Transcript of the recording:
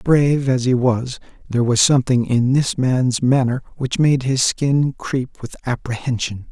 Brave as he was, there was something in this man's manner which made his skin creep with apprehension.